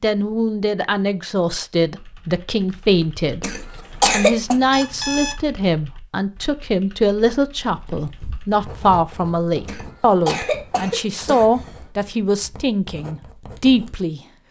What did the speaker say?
Then, wounded and exhausted, the king fainted, and his knights lifted him and took him to a little chapel not far from a lake. Followed, and she saw that he was thinking deeply.